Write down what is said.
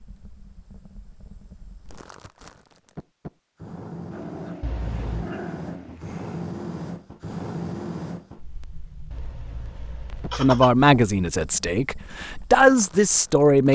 Of our magazine is at stake. Does this story make